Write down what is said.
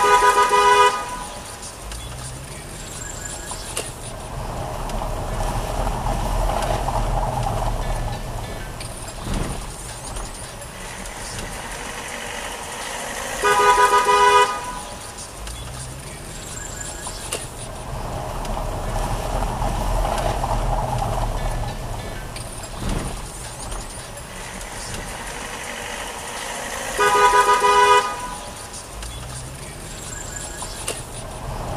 (no speech)